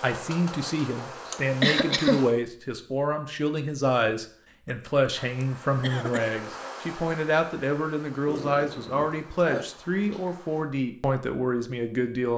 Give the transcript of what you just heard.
I seemed to see him stand naked to the waist, his forearms shielding his eyes, and flesh hanging from him in rags. She pointed out that Edward in the girl's eyes was already pledged 3 or 4 deep, a point that worries me a good deal